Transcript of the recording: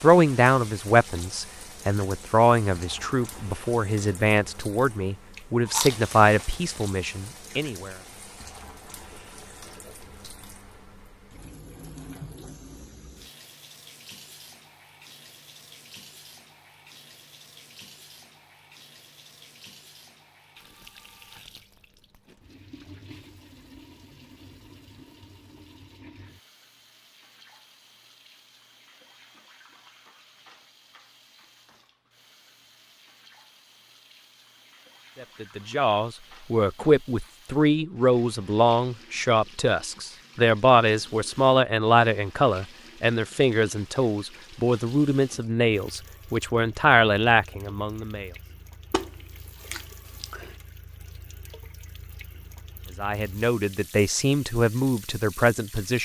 throwing down of his weapons and the withdrawing of his troop before his advance toward me would have signified a peaceful mission anywhere. Except that the jaws were equipped with 3 rows of long, sharp tusks. Their bodies were smaller and lighter in color, and their fingers and toes bore the rudiments of nails, which were entirely lacking among the males. As I had noted that they seemed to have moved to their present position